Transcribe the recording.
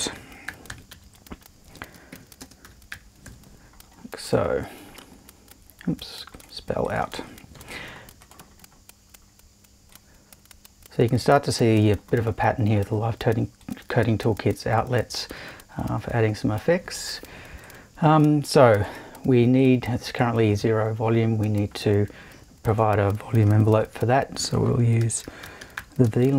like so. Oops, spell out. So you can start to see a bit of a pattern here with the Live Coating Toolkit's outlets for adding some effects. So we need, it's currently 0 volume, we need to provide a volume envelope for that, so we'll use the V